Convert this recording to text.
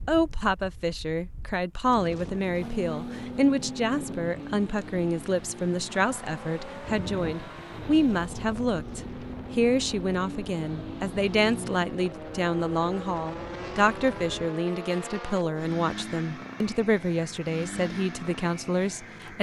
"Oh, Papa Fisher," cried Polly with a merry peal, in which Jasper, unpuckering his lips from the Strauss effort, had joined. "We must have looked." Here she went off again. As they danced lightly down the long hall, Dr. Fisher leaned against a pillar and watched them. "Into the river yesterday," said he to the counselors,